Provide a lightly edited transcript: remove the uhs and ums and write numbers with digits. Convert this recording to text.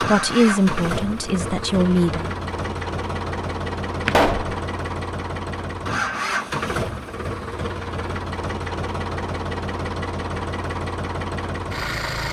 What is important is that your leader,